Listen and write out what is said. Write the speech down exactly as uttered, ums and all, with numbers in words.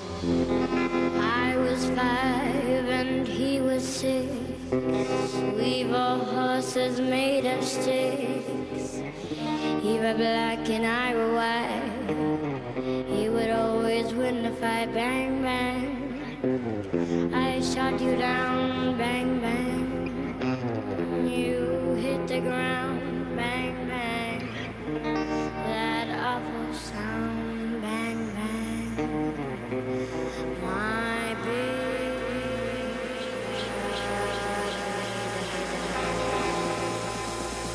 I was five and he was six. We were horses made of sticks. He were black and I were white. He would always win the fight. Bang, bang. I shot you down. Bang, bang. You hit the ground. Bang, bang. That awful sound. Bang, bang. My baby.